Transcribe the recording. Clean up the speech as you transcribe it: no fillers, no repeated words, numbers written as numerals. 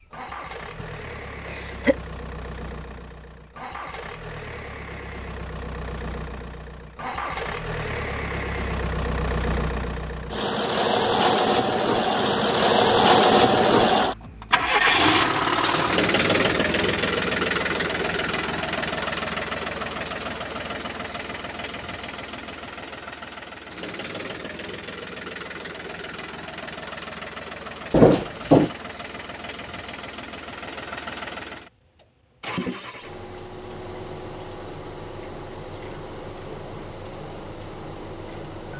(no speech)